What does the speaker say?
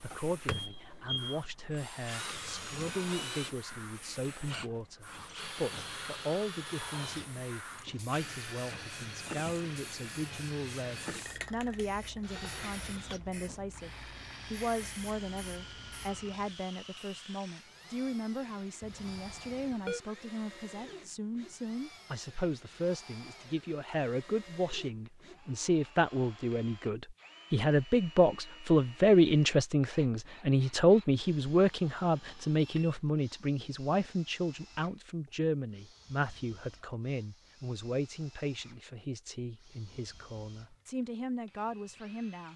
a core journey and washed her hair, scrubbing it vigorously with soap and water. But for all the difference it made, she might as well have been scouring its original red. None of the actions of his conscience had been decisive. He was, more than ever, as he had been at the first moment. Do you remember how he said to me yesterday when I spoke to him of Cosette? Soon, soon? I suppose the first thing is to give your hair a good washing and see if that will do any good. He had a big box full of very interesting things, and he told me he was working hard to make enough money to bring his wife and children out from Germany. Matthew had come in and was waiting patiently for his tea in his corner. It seemed to him that God was for him now.